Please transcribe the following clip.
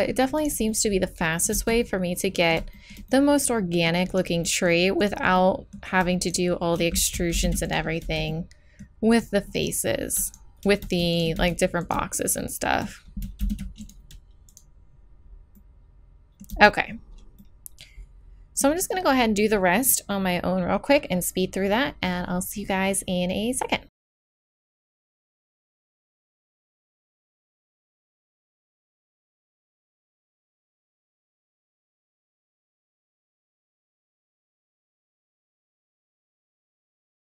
It definitely seems to be the fastest way for me to get the most organic looking tree without having to do all the extrusions and everything with the faces, with the like different boxes and stuff. Okay. So I'm just going to go ahead and do the rest on my own real quick and speed through that, and I'll see you guys in a second.